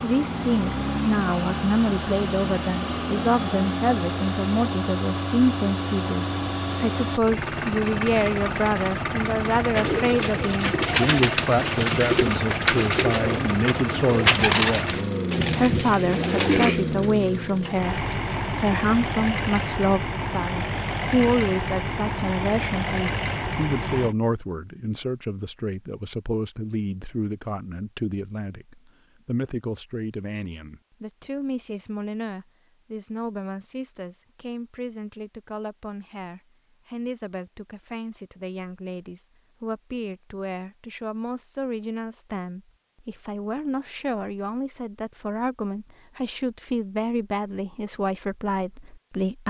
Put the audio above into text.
These scenes, now as memory played over them, dissolved themselves into multiple scenes and figures. I suppose you revere your brother and are rather afraid of him. The English practice weapons of crucified and naked swords they brought. Her father had cut it away from her. Her handsome, much-loved father, who always had such an aversion to it. He would sail northward in search of the strait that was supposed to lead through the continent to the Atlantic, the mythical Strait of Anian. The two Mrs. Molyneux, these nobleman's sisters, came presently to call upon her, and Isabel took a fancy to the young ladies, who appeared to her to show a most original stamp. If I were not sure you only said that for argument, I should feel very badly, his wife replied.